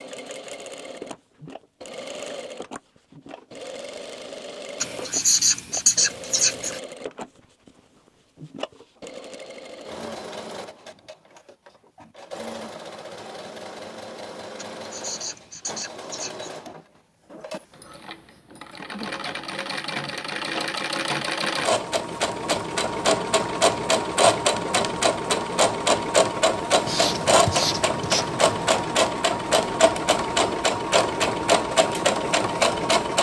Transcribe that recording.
(no speech)